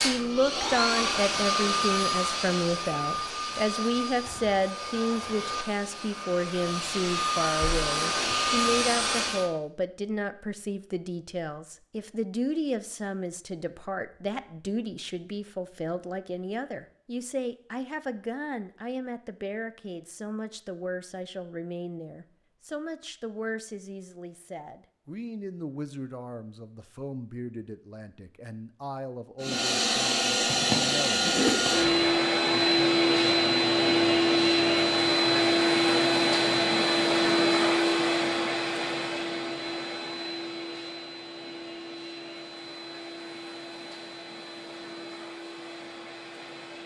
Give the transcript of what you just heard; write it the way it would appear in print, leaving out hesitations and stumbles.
He looked on at everything as from without. As we have said, things which passed before him seemed far away. He made out the whole, but did not perceive the details. If the duty of some is to depart, that duty should be fulfilled like any other. You say, I have a gun. I am at the barricade. So much the worse, I shall remain there. So much the worse is easily said. Green in the wizard arms of the foam-bearded Atlantic, and Isle of Old.